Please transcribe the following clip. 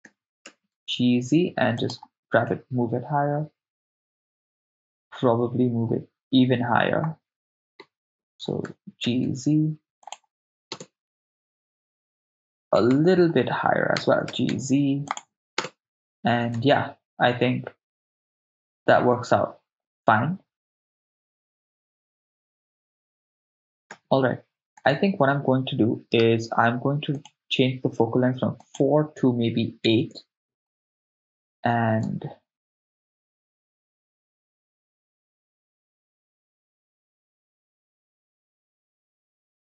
cheesy and just grab it, move it higher, probably move it even higher. So GZ, a little bit higher as well, GZ. And yeah, I think that works out fine. All right, I think what I'm going to do is I'm going to change the focal length from 4 to maybe 8. And